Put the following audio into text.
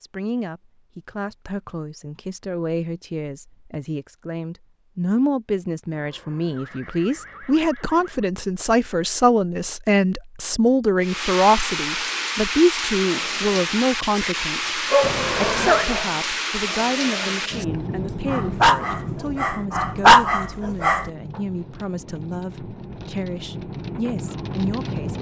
Springing up, he clasped her close and kissed away her tears as he exclaimed, "No more business marriage for me, if you please." We had confidence in Cypher's sullenness and smouldering ferocity, but these two were of no consequence, except perhaps for the guiding of the machine and the paying for it. "Till you promise to go with me to a minister and hear me promise to love, cherish, yes, in your case,